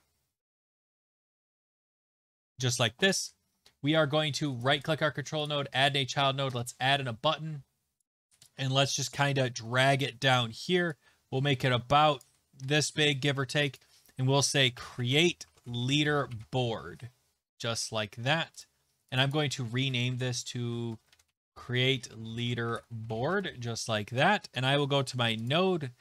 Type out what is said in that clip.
just like this. We are going to right-click our control node, add a child node. Let's add in a button, and let's just kind of drag it down here. We'll make it about this big, give or take, and we'll say create leaderboard, just like that. And I'm going to rename this to create leaderboard, just like that. And I will go to my node